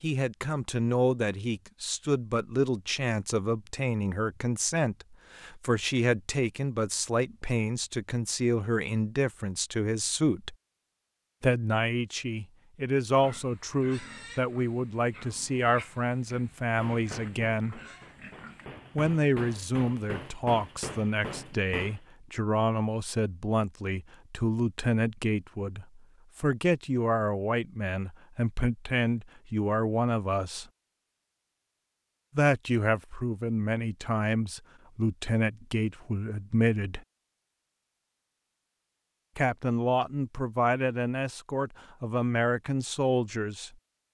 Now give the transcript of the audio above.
he had come to know that he stood but little chance of obtaining her consent, for she had taken but slight pains to conceal her indifference to his suit. Then, Naichi, it is also true that we would like to see our friends and families again. When they resumed their talks the next day, Geronimo said bluntly to Lieutenant Gatewood, "Forget you are a white man and pretend you are one of us." "That you have proven many times," Lieutenant Gatewood admitted. Captain Lawton provided an escort of American soldiers.